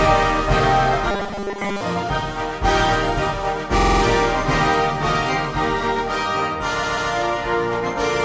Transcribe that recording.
(no speech)